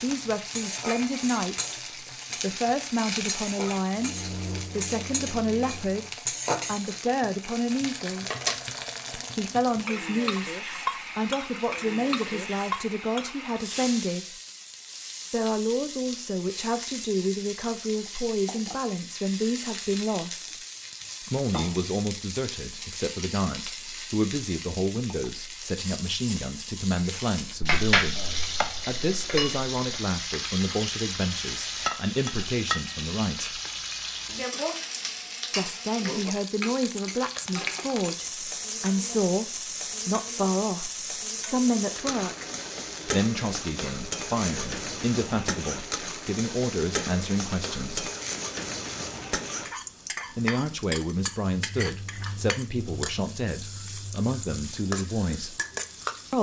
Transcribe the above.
These were 3 splendid knights, the first mounted upon a lion, the second upon a leopard, and the third upon an eagle. He fell on his knees and offered what remained of his life to the God he had offended. There are laws also which have to do with the recovery of poise and balance when these have been lost. Smolny was almost deserted, except for the guards, who were busy at the hall windows, setting up machine guns to command the flanks of the building. At this there was ironic laughter from the Bolshevik benches, and imprecations from the right. Just then he heard the noise of a blacksmith's forge, and saw, not far off, some men at work. Then Trotsky came, firing, indefatigable, giving orders, answering questions. In the archway where Miss Bryan stood, 7 people were shot dead, among them 2 little boys.